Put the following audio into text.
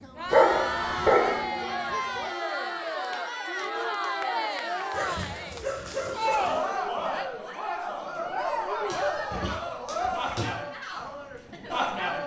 (no speech)